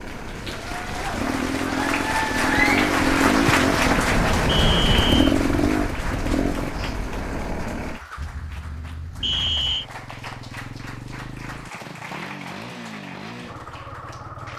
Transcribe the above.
(no speech)